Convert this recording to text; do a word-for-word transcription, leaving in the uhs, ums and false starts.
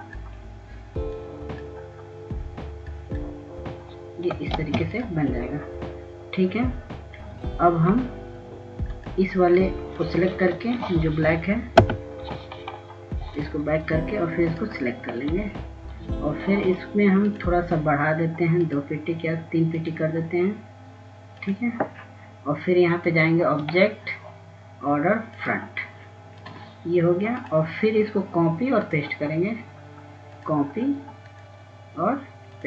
ये इस तरीके से बन जाएगा। ठीक है, अब हम इस वाले को सिलेक्ट करके जो ब्लैक है इसको बैक करके और फिर इसको सिलेक्ट कर लेंगे और फिर इसमें हम थोड़ा सा बढ़ा देते हैं, दो पेटी या तीन पेटी कर देते हैं। ठीक है, और फिर यहाँ पे जाएंगे ऑब्जेक्ट ऑर्डर फ्रंट, ये हो गया। और फिर इसको कॉपी और पेस्ट करेंगे, कॉपी और